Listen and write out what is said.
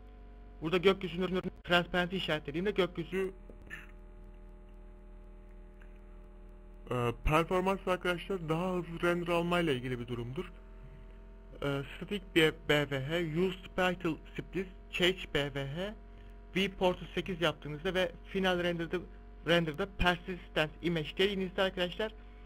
Burada gökyüzünün transparency işaretlediğinde gökyüzü performans arkadaşlar daha hızlı render almayla ilgili bir durumdur. Static BVH, Use Spatial Split, Change BVH, Viewport'u 8 yaptığınızda ve final render'da Persistent Image dediğinizde arkadaşlar